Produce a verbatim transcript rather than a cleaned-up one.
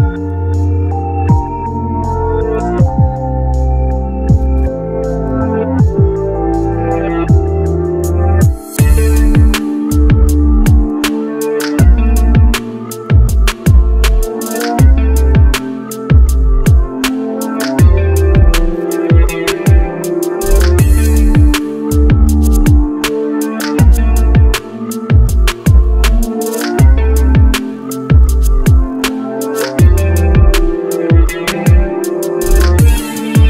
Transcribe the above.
(no speech)